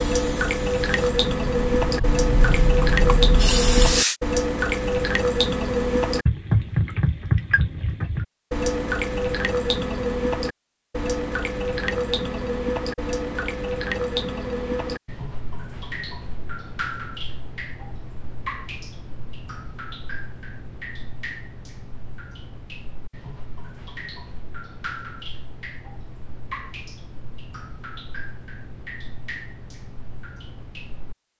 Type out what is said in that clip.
(no speech)